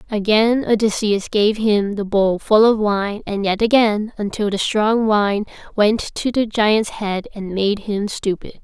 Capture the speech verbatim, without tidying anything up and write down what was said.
Again Odysseus gave him the bowl full of wine, and yet again, until the strong wine went to the giant's head and made him stupid.